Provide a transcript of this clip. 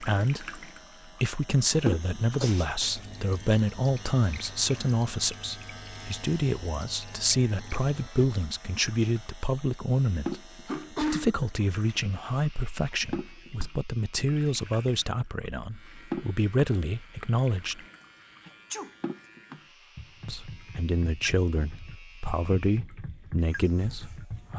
And if we consider that nevertheless there have been at all times certain officers whose duty it was to see that private buildings contributed to public ornament, the difficulty of reaching high perfection with but the materials of others to operate on will be readily acknowledged. And in their children, poverty, nakedness,